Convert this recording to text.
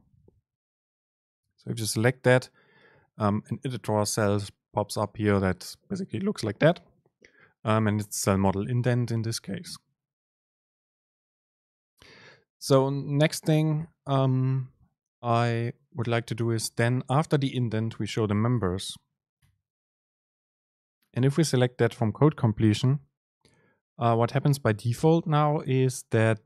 So if you select that, an editor cell pops up here that basically looks like that. And it's cell model indent in this case. So next thing I would like to do is then after the indent, we show the members. And if we select that from code completion, what happens by default now is that